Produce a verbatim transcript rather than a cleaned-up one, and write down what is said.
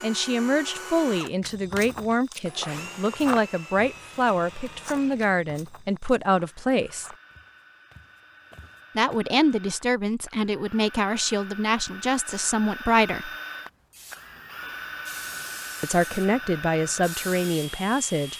and she emerged fully into the great warm kitchen, looking like a bright flower picked from the garden and put out of place. That would end the disturbance, and it would make our shield of national justice somewhat brighter. It's are connected by a subterranean passage,